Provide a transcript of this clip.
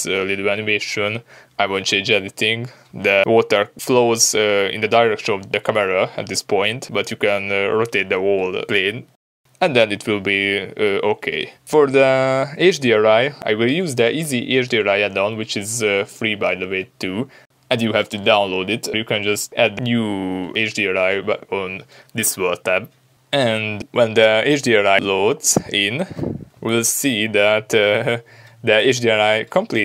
little animation, I won't change anything. The water flows in the direction of the camera at this point, but you can rotate the whole plane, and then it will be okay. For the HDRI, I will use the Easy HDRI add-on, which is free by the way too, and you have to download it. You can just add new HDRI on this world tab, and when the HDRI loads in, we'll see that the HDRI complete